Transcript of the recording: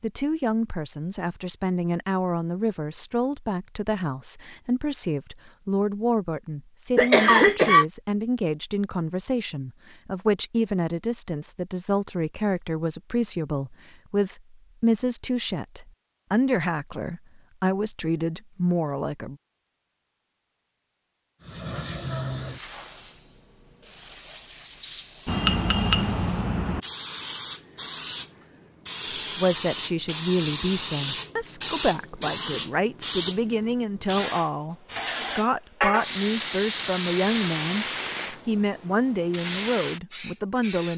The two young persons, after spending an hour on the river, strolled back to the house, and perceived Lord Warburton sitting under the trees and engaged in conversation, of which even at a distance the desultory character was appreciable, with Mrs. Touchett. Under Hackler I was treated more like a was that she should really be so. Let's go back by good rights to the beginning and tell all. Scott bought me first from a young man he met one day in the road with a bundle in